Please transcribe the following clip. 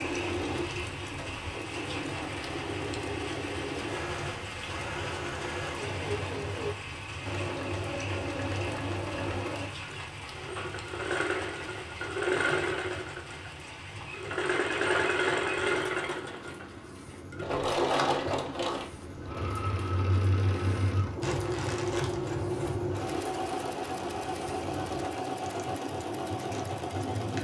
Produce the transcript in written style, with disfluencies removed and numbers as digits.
(no speech)